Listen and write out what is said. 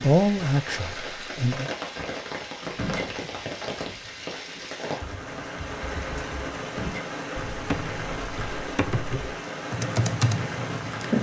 All action in